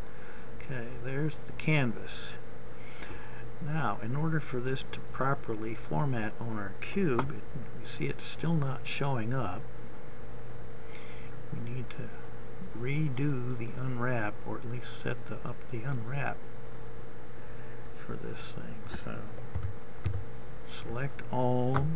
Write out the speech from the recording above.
Okay, there's the canvas. Now, in order for this to properly format on our cube, you see it's still not showing up. We need to redo the unwrap, or at least set up the unwrap for this thing. So select all,